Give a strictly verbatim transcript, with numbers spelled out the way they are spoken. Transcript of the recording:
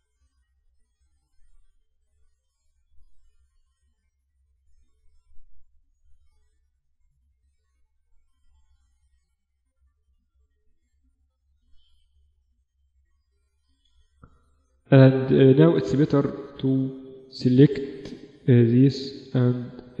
And uh, now it's better to select uh, this and